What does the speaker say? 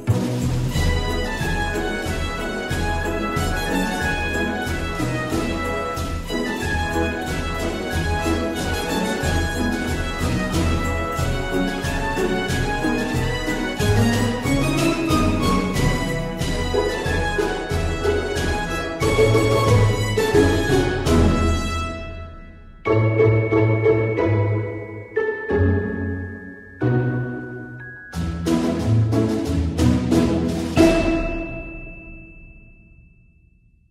(no speech)